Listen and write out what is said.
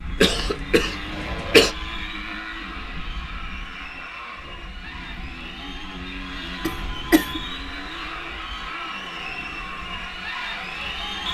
(no speech)